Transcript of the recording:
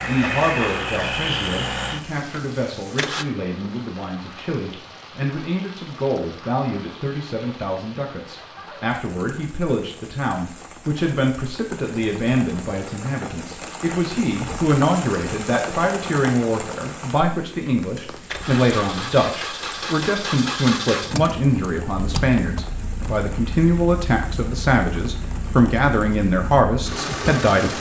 In the harbor of Valsesia he captured a vessel richly laden with the wines of Chile, and with ingots of gold valued at 37,000 ducats. Afterward he pillaged the town, which had been precipitately abandoned by its inhabitants. It was he who inaugurated that privateering warfare by which the English, and later on the Dutch, were destined to inflict much injury upon the Spaniards, by the continual attacks of the savages, from gathering in their harvests, had died of